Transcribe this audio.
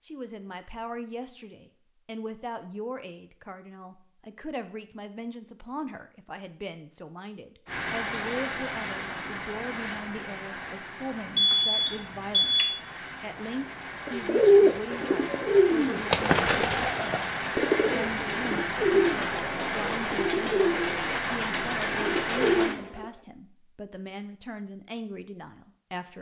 She was in my power yesterday, and without your aid, Cardinal, I could have wreaked my vengeance upon her if I had been so minded." As the words were uttered, the door behind the heiress was suddenly shut with violence. At length he reached the wooden cottage where the deceased had kept him, and when at his door, flying to the sentinel, he inquired whether any one had passed him, but the man returned an angry denial. After